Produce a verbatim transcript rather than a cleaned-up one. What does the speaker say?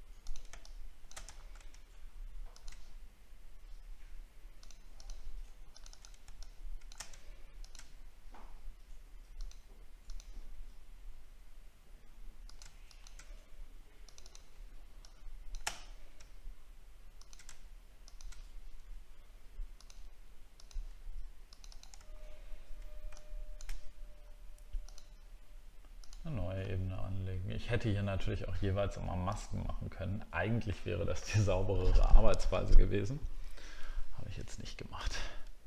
Ich hätte hier natürlich auch jeweils immer Masken machen können. Eigentlich wäre das die sauberere Arbeitsweise gewesen. Habe ich jetzt nicht gemacht.